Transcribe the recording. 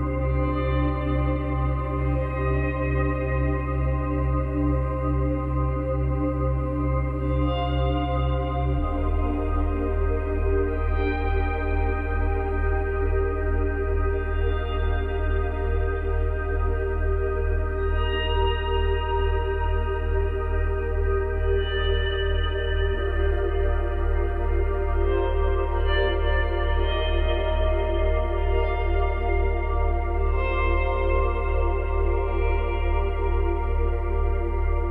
(no speech)